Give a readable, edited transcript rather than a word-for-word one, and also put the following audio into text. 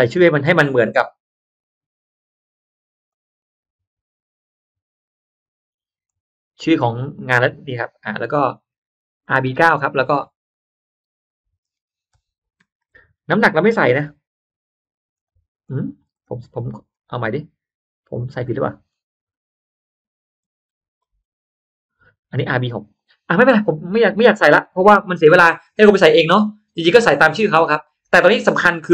ส่ชื่อให้มันเหมือนกับชื่อของงานแล้วนี่ครับแล้วก็ RB9 ครับแล้วก็น้ำหนักเราไม่ใส่นะผมเอาใหม่ดิผมใส่ผิดหรือเปล่าอันนี้ RB6 ไม่เป็นไรผมไม่อยากใส่ละเพราะว่ามันเสียเวลาให้คุณไปใส่เองเนาะจริงๆก็ใส่ตามชื่อเขาครับแต่ตอนนี้สำคัญคือ